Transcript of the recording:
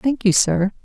Thank you, sir.